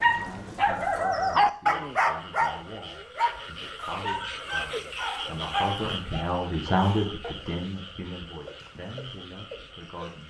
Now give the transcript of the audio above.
And the harbor and canal resounded with the din of human voices. Then we left the garden.